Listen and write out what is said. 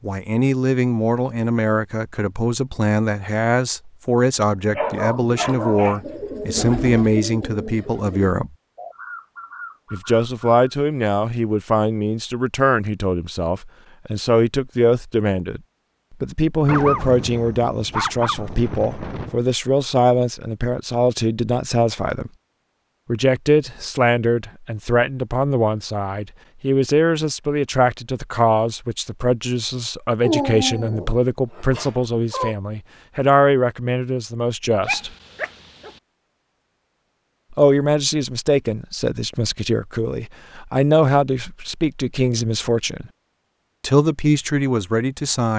why any living mortal in America could oppose a plan that has for its object the abolition of war is simply amazing to the people of Europe. If Joseph lied to him now, he would find means to return, he told himself, and so he took the oath demanded. But the people he were approaching were doubtless mistrustful people, for this real silence and apparent solitude did not satisfy them. Rejected, slandered, and threatened upon the one side, he was irresistibly attracted to the cause which the prejudices of education and the political principles of his family had already recommended as the most just. "Oh, your Majesty is mistaken," said this musketeer coolly. "I know how to speak to kings in misfortune." Till the peace treaty was ready to sign,